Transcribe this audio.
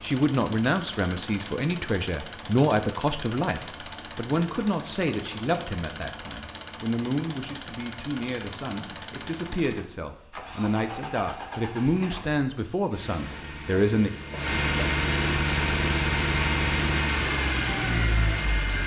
She would not renounce Ramesses for any treasure, nor at the cost of life, but one could not say that she loved him at that time. When the moon wishes to be too near the sun, it disappears itself, and the nights are dark. But if the moon stands before the sun, there is a